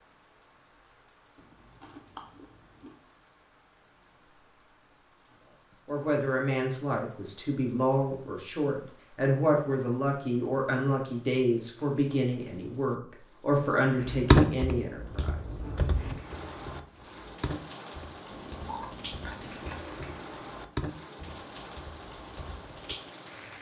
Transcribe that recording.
or whether a man's life was to be long or short, and what were the lucky or unlucky days for beginning any work, or for undertaking any enterprise.